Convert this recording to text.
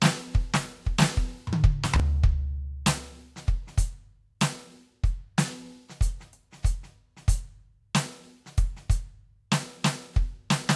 (no speech)